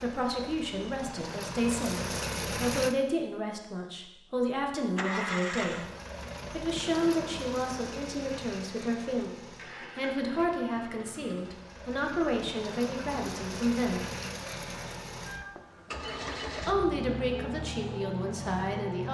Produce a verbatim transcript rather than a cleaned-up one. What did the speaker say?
The prosecution rested but stayed safe, although they didn't rest much all the afternoon of the third day. It was shown that she was on intimate terms with her family, and would hardly have concealed an operation of any gravity from them. Only the brink of the chimney on one side and the